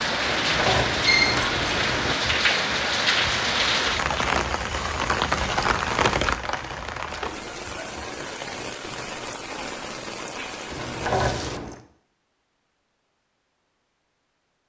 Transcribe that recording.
(no speech)